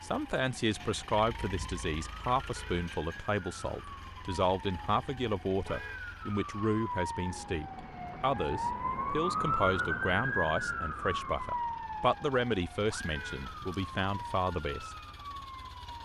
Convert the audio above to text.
Some fanciers prescribe for this disease half a spoonful of table salt dissolved in half a gill of water in which rue has been steeped. Others, pills composed of ground rice and fresh butter. But the remedy first mentioned will be found far the best.